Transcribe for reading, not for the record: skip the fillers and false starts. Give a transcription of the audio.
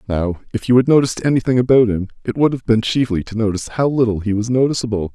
Now, if you had noticed anything about him, it would have been chiefly to notice how little he was noticeable.